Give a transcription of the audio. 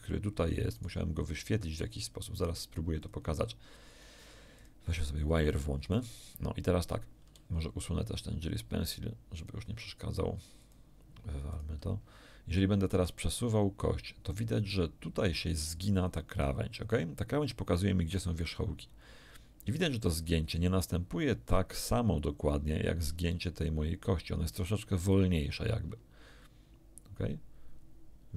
który tutaj jest, musiałem go wyświetlić w jakiś sposób, zaraz spróbuję to pokazać. Weźmy sobie wire, włączmy. No i teraz tak, może usunę też ten Jerry's Pencil, żeby już nie przeszkadzał. Wywalmy to. Jeżeli będę teraz przesuwał kość, to widać, że tutaj się zgina ta krawędź, ok? Ta krawędź pokazuje mi, gdzie są wierzchołki. I widać, że to zgięcie nie następuje tak samo dokładnie, jak zgięcie tej mojej kości. Ona jest troszeczkę wolniejsza jakby. Ok?